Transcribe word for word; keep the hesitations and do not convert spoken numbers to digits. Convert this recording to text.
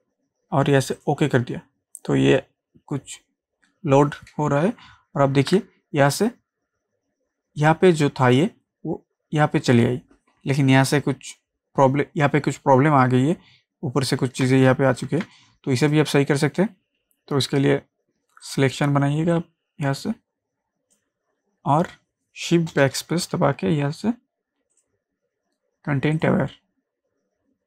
और ये ऐसे ओके कर दिया तो ये कुछ लोड हो रहा है। और अब देखिए यहाँ से यहाँ पे जो था ये वो यहाँ पे चली आई, लेकिन यहाँ से कुछ प्रॉब्लम यहाँ पे कुछ प्रॉब्लम आ गई है, ऊपर से कुछ चीज़ें यहाँ पे आ चुके हैं, तो इसे भी आप सही कर सकते हैं। तो इसके लिए सिलेक्शन बनाइएगा आप यहाँ से और शिफ्ट बैक स्पेस दबा के यहाँ से कंटेंट अवेयर